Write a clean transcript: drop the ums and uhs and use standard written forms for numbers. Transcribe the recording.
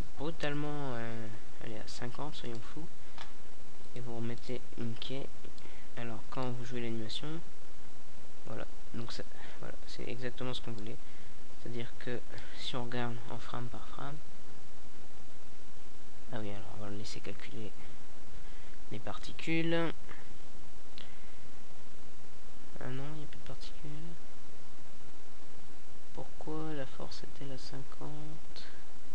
brutalement allez, à 50, soyons fous, et vous remettez une quai. Alors quand vous jouez l'animation, voilà, donc ça, voilà, c'est exactement ce qu'on voulait, c'est à dire que si on regarde en frame par frame, ah oui, alors on va le laisser calculer les particules. Ah non, il n'y a plus de particules. Pourquoi la force est-elle à 50?